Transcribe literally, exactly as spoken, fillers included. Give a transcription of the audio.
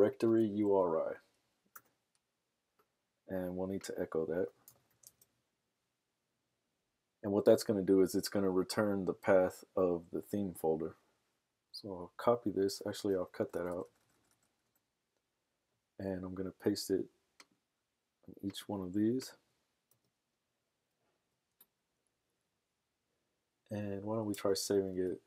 directory U R I. And we'll need to echo that. And what that's going to do is it's going to return the path of the theme folder. So I'll copy this. Actually, I'll cut that out. And I'm going to paste it on each one of these. And why don't we try saving it